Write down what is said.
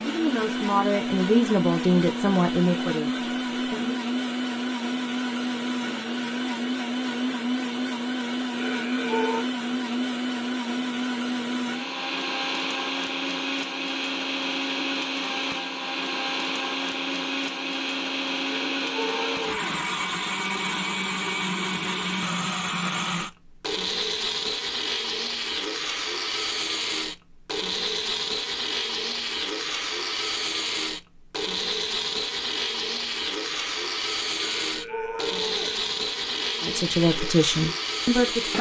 Even the most moderate and reasonable deemed it somewhat iniquitous. Such a repetition.